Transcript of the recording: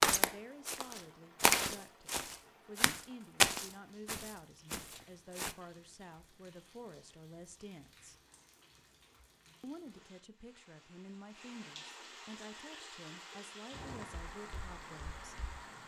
are very solidly constructed, for these Indians do not move about as much as those farther south where the forests are less dense. I wanted to catch a picture of him in my fingers, and I touched him as lightly as I would cobwebs.